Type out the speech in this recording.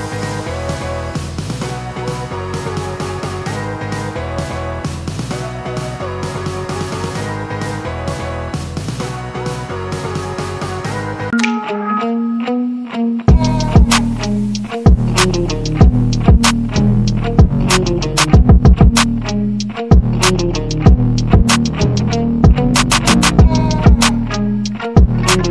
(no speech)